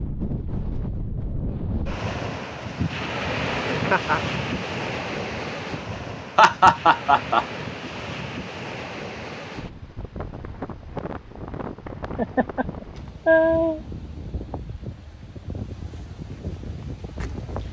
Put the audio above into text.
(no speech)